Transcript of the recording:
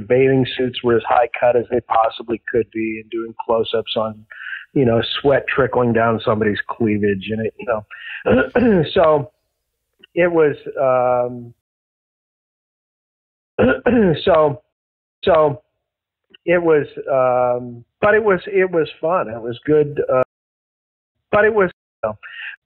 bathing suits were as high cut as they possibly could be, and doing close-ups on, sweat trickling down somebody's cleavage, and so it was, but it was fun. It was good, but it was,